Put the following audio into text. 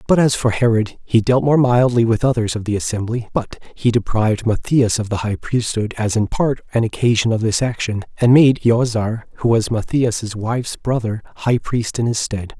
But as for Herod, he dealt more mildly with others of the assembly, but he deprived Matthias of the high priesthood as in part an occasion of this action, and made Joazar, who was Matthias's wife's brother, high priest in his stead.